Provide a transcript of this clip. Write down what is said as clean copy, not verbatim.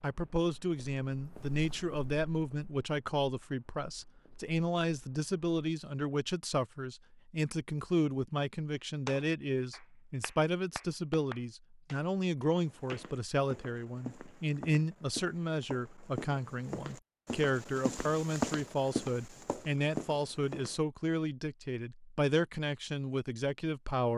I propose to examine the nature of that movement which I call the free press, to analyze the disabilities under which it suffers, and to conclude with my conviction that it is, in spite of its disabilities, not only a growing force but a salutary one, and in a certain measure a conquering one. Character of parliamentary falsehood, and that falsehood is so clearly dictated by their connection with executive power